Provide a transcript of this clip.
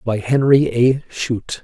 by Henry A. Shute.